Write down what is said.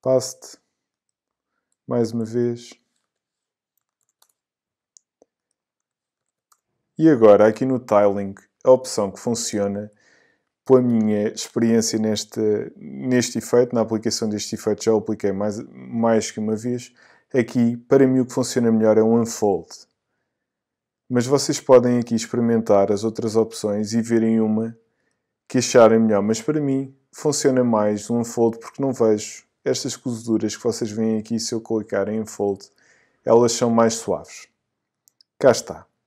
paste mais uma vez. E agora aqui no tiling, a opção que funciona pela minha experiência neste efeito, na aplicação deste efeito, já o apliquei mais que uma vez. Aqui, para mim, o que funciona melhor é um unfold. Mas vocês podem aqui experimentar as outras opções e verem uma que acharem melhor. Mas para mim, funciona mais um unfold porque não vejo estas cozeduras que vocês veem aqui. Se eu clicar em unfold, elas são mais suaves. Cá está.